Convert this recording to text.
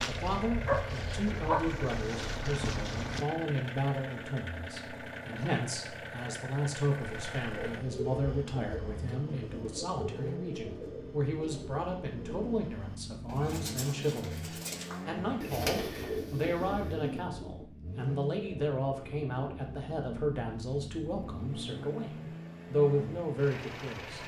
A father and 2 elder brothers, Percival, had fallen in battle and tournaments, and hence, as the last hope of his family, his mother retired with him into a solitary region, where he was brought up in total ignorance of arms and chivalry. At nightfall, they arrived in a castle, and the lady thereof came out at the head of her damsels to welcome Sir Gawain, though with no very good grace.